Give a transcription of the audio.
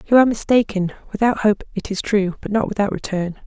You are mistaken. Without hope it is true, but not without return.